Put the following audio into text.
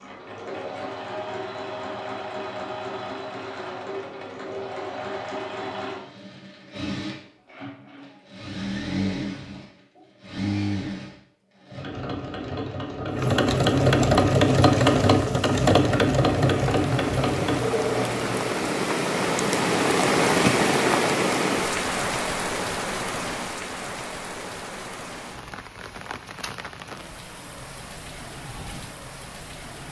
(no speech)